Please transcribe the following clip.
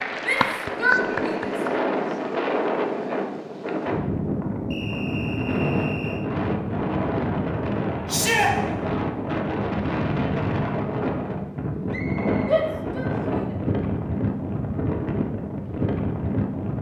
(no speech)